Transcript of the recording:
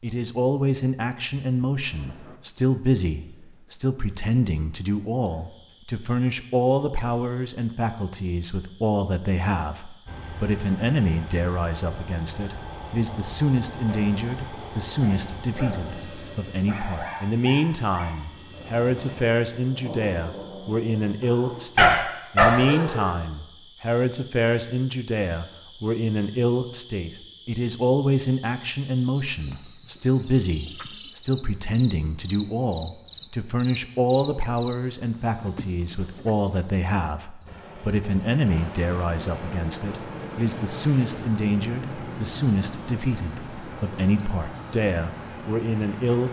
It is always in action and motion, still busy, still pretending to do all, to furnish all the powers and faculties with all that they have. But if an enemy dare rise up against it, it is the soonest endangered, the soonest defeated, of any part. In the meantime, Herod's affairs in Judea were in an ill state. It is always in action and motion, still busy, still pretending to do all, to furnish all the powers and faculties with all that they have. But if an enemy dare rise up against it, it is the soonest endangered, the soonest defeated, of any part. Judea were in an ill